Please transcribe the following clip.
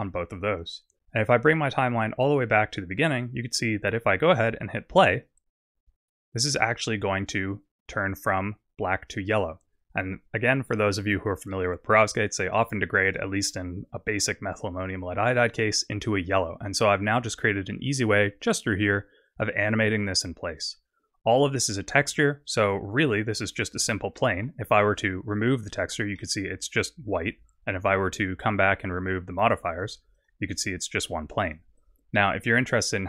on both of those. And if I bring my timeline all the way back to the beginning, you can see that if I go ahead and hit play, this is actually going to turn from black to yellow. And again, for those of you who are familiar with perovskites, they often degrade, at least in a basic methylammonium lead iodide case, into a yellow. And so I've now just created an easy way, just through here, of animating this in place. All of this is a texture, so really this is just a simple plane. If I were to remove the texture, you could see it's just white. And if I were to come back and remove the modifiers, you could see it's just one plane. Now, if you're interested in